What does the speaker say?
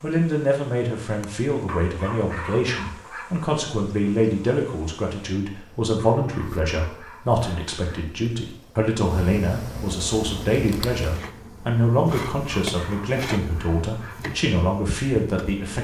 Belinda never made her friend feel the weight of any obligation, and consequently Lady Delacour's gratitude was a voluntary pleasure, not an expected duty. Her little Helena was a source of daily pleasure, and no longer conscious of neglecting her daughter, she no longer feared that the